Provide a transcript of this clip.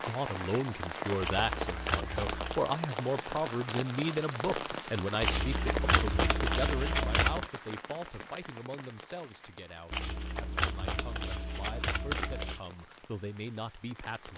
God alone can cure that," said Sancho, "for I have more proverbs in me than a book, and when I speak they come so deep together into my mouth that they fall to fighting among themselves to get out. As when my tongue lets fly the words that come, though they may not be pat